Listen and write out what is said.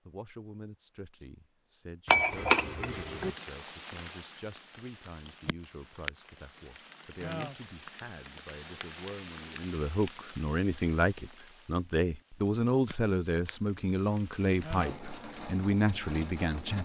The washerwoman at Streatley said she felt the editor itself to charge us just 3 times the usual price for that wash. But they are not to be had by a little worm on the end of a hook, nor anything like it. Not they. There was an old fellow there smoking a long clay pipe, and we naturally began chatting.